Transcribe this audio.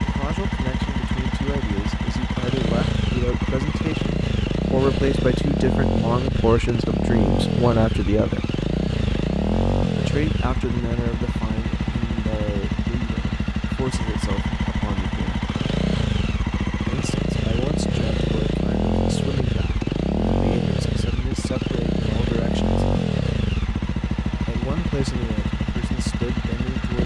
causal connection between two ideas is either left without presentation or replaced by two different long portions of dreams, one after the other. A trait after the manner of the fine dreamer forces itself upon the dream. For instance, I once dreamt for a time of a swimming bath with the neighbors suddenly separated in all directions. At one place in the edge, a person stood bending toward